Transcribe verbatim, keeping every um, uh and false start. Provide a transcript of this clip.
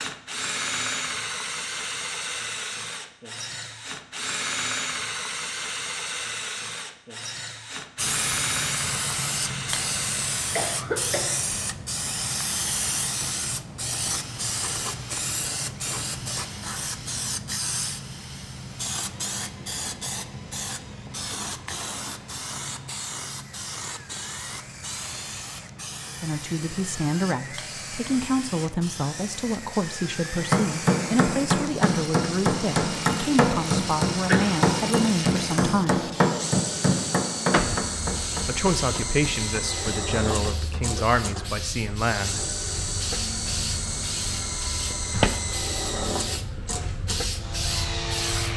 Intuitively stand erect, taking counsel with himself as to what course he should pursue. In a place where the underwood grew thick, he came upon a spot where a man had remained for some time. A choice occupation this for the general of the king's armies by sea and land.